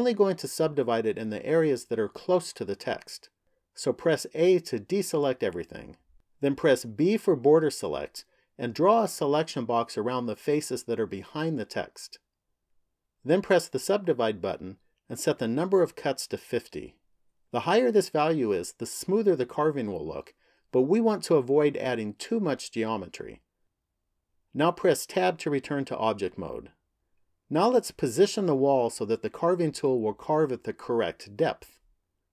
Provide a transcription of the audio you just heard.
only going to subdivide it in the areas that are close to the text. So press A to deselect everything. Then press B for border select and draw a selection box around the faces that are behind the text. Then press the subdivide button and set the number of cuts to 50. The higher this value is, the smoother the carving will look, but we want to avoid adding too much geometry. Now press Tab to return to object mode. Now let's position the wall so that the carving tool will carve at the correct depth.